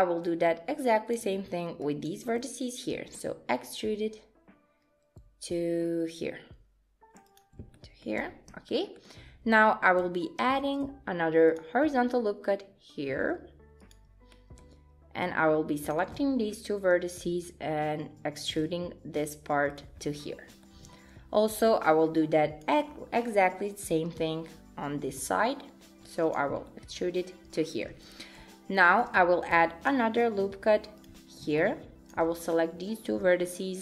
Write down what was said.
I will do that exactly same thing with these vertices here. So extrude it to here, okay. Now I will be adding another horizontal loop cut here, and I will be selecting these two vertices and extruding this part to here. Also, I will do that exactly the same thing on this side. So I will extrude it to here. Now I will add another loop cut here. I will select these two vertices